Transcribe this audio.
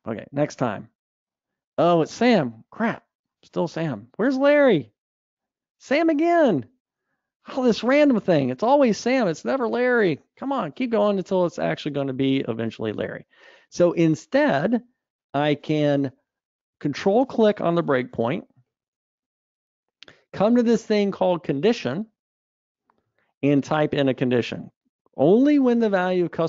Okay, next time. Oh, it's Sam. Crap. Still Sam. Where's Larry? Sam again. Oh, this random thing. It's always Sam. It's never Larry. Come on, keep going until it's actually going to be eventually Larry. So instead, I can control click on the breakpoint, come to this thing called condition, and type in a condition. Only when the value of